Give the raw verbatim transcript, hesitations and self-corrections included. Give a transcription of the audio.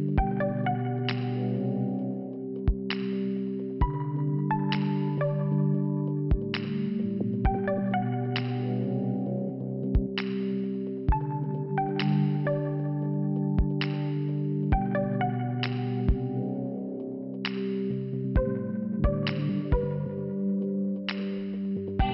(no speech)